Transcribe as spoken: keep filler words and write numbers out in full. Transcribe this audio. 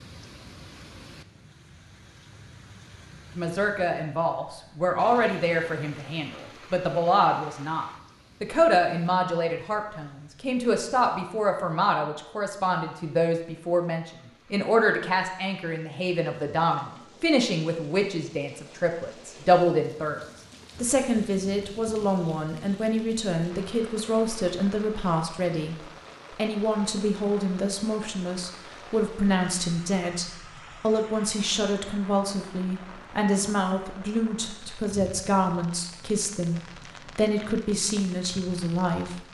Mazurka and valse were already there for him to handle, but the ballade was not. The coda in modulated harp tones came to a stop before a fermata which corresponded to those before mentioned, in order to cast anchor in the haven of the dominant, finishing with Witch's dance of triplets, doubled in thirds. The second visit was a long one, and when he returned, the kid was roasted and the repast ready. Anyone to behold him thus motionless would have pronounced him dead. All at once he shuddered convulsively, and his mouth, glued to Cosette's garments, kissed them. Then it could be seen that he was alive.